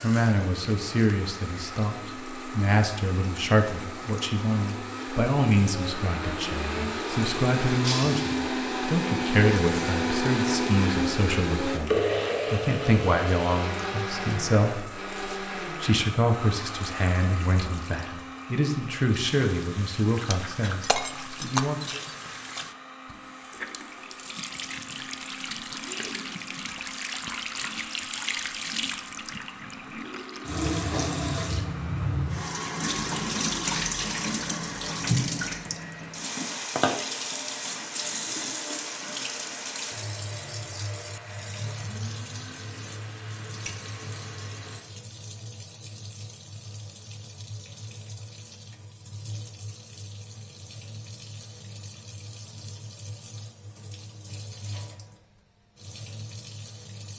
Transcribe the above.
Her manner was so serious that he stopped, and asked her a little sharply what she wanted. "By all means subscribe to the charity. Subscribe to it largely. Don't get carried away by absurd schemes of social reform. I can't think why I belong in Christ myself." She shook off her sister's hand and went emphatic. "It isn't true, surely, what Mr. Wilcox says. Did you want..."